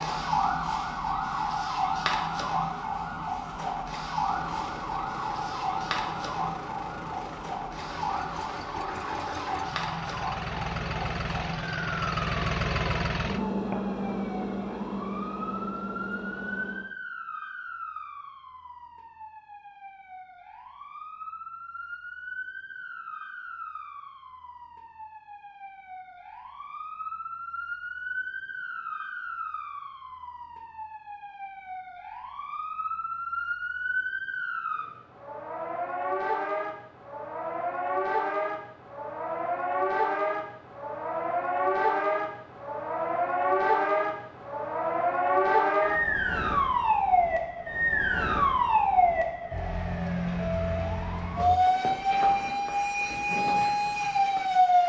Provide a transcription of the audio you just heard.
(no speech)